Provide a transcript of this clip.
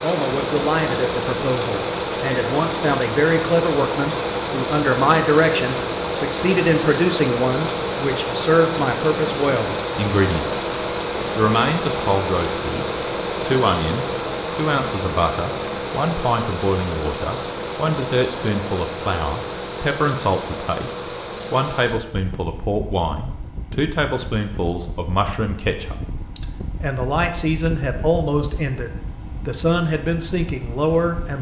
Roma was delighted at the proposal, and at once found a very clever workman who, under my direction, succeeded in producing one which served my purpose well. Ingredients: the remains of cold roast goose, 2 onions, 2 ounces of butter, 1 pint of boiling water, 1 dessertspoonful of flour, pepper and salt to taste, 1 tablespoonful of port wine, 2 tablespoonfuls of mushroom ketchup. And the light season had almost ended. The sun had been sinking lower and